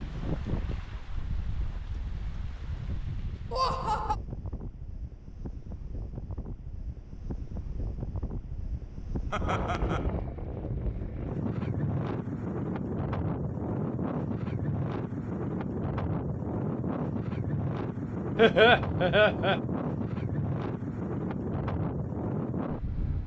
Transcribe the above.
(no speech)